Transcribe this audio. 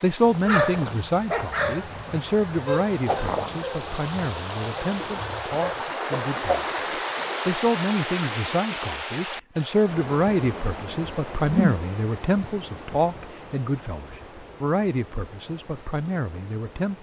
They sold many things besides coffee, and served a variety of purposes, but primarily they were pencils, talk, and good times. They sold many things besides coffee, and served a variety of purposes, but primarily they were temples of talk and good fellowship. Variety of purposes, but primarily they were temples